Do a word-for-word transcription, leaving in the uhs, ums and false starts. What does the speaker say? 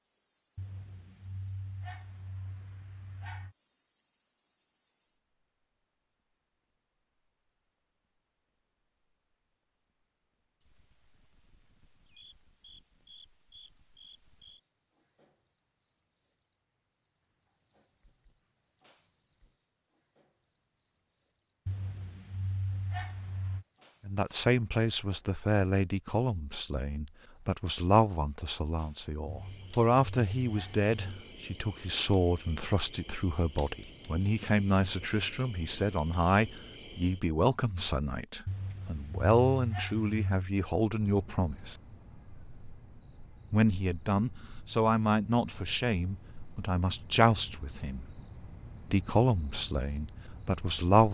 In that same place was the fair Lady Colombe slain, that was love unto Sir Lanceor. For after he was dead, she took his sword and thrust it through her body. When he came nigh Sir Tristram, he said on high, Ye be welcome, Sir Knight, and well and truly have ye holden your promise. When he had done, so I might not for shame, but I must joust with him. Lady Colombe slain, that was love